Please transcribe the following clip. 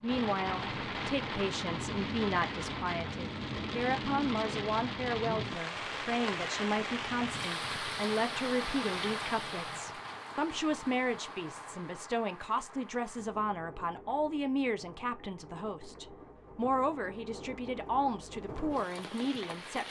Meanwhile, take patience and be not disquieted. Thereupon Marzawan farewelled her, praying that she might be constant, and left her repeating these couplets. Sumptuous marriage feasts and bestowing costly dresses of honor upon all the emirs and captains of the host. Moreover, he distributed alms to the poor and needy and set